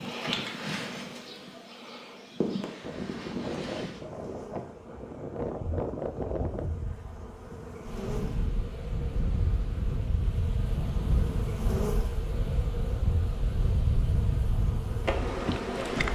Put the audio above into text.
(no speech)